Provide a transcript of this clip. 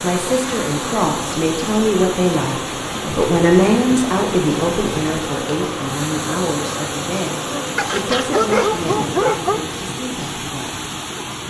My sister and Cross may tell me what they like, but when a man's out in the open air for 8 or 9 hours every day, it doesn't make me